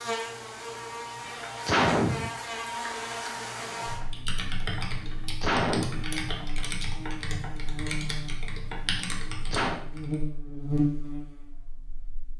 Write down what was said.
(no speech)